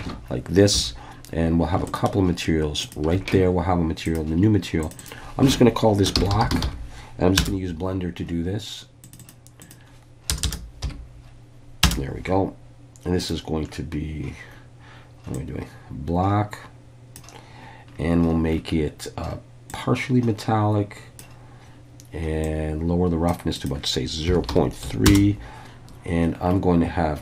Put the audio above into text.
like this, and we'll have a couple of materials right there. We'll have a material, the new material. I'm just going to call this block, and I'm just going to use Blender to do this. There we go. And this is going to be, what am I doing? Block, and we'll make it partially metallic, and lower the roughness to about, say, 0.3, and I'm going to have